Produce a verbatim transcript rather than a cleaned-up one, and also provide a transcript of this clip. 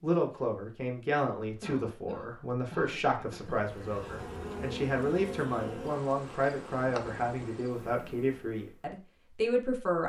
Little Clover came gallantly to the fore when the first shock of surprise was over, and she had relieved her mind with one long private cry over having to do without Katy for a year. They would prefer